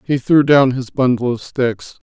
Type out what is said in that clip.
He threw down his bundle of sticks.